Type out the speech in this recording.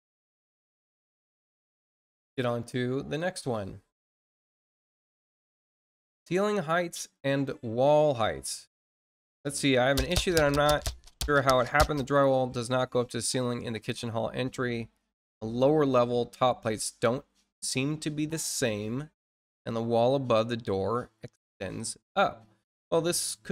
Get on to the next one. Ceiling heights and wall heights. Let's see, I have an issue that I'm not sure how it happened. The drywall does not go up to the ceiling in the kitchen hall entry. The lower level top plates don't seem to be the same, and the wall above the door extends up. Well, this could